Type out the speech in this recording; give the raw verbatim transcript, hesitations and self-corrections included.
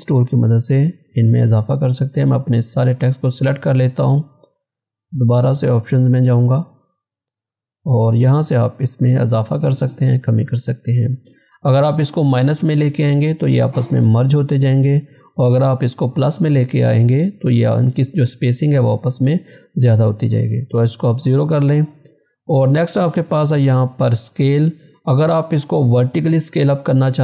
Tool की मदद से इनमें इजाफा कर सकते हैं। मैं अपने सारे टेक्स्ट को सिलेक्ट कर लेता हूँ, दोबारा से ऑप्शंस में जाऊँगा और यहाँ से आप इसमें इजाफा कर सकते हैं, कमी कर सकते हैं। अगर आप इसको माइनस में लेके आएंगे तो ये आपस में मर्ज होते जाएंगे और अगर आप इसको प्लस में लेके आएंगे तो ये इनकी जो स्पेसिंग है वो आपस में ज़्यादा होती जाएगी। तो इसको आप ज़ीरो कर लें और नेक्स्ट आपके पास है यहाँ पर स्केल। अगर आप इसको वर्टिकली स्केल अप करना चाहते